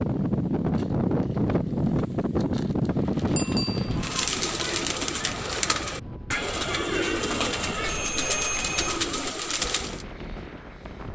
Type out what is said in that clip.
(no speech)